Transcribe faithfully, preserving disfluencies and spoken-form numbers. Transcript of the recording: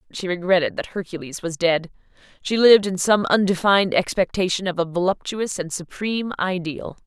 She regretted that Hercules was dead. She lived in some undefined expectation of a voluptuous and supreme ideal.